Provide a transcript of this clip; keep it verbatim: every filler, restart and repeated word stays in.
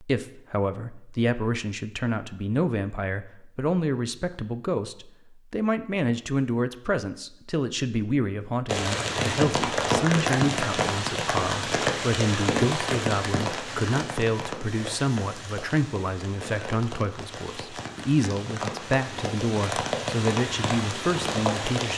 If, however, the apparition should turn out to be no vampire, but only a respectable ghost, they might manage to endure its presence till it should be weary of haunting them. The healthy, sunshiny countenance of Carl, let him be ghost or goblin, could not fail to produce somewhat of a tranquilizing effect on Teufelsbürst. The easel, with its back to the door, so that it should be the first thing that Peter